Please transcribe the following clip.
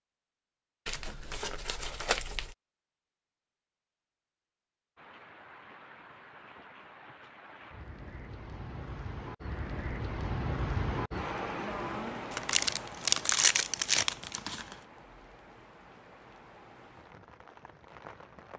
(no speech)